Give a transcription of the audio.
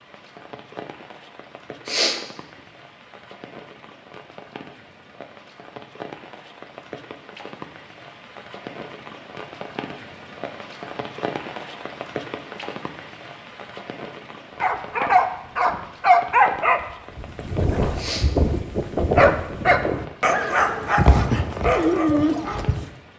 (no speech)